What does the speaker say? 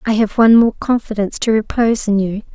I have won more confidence to repose in you,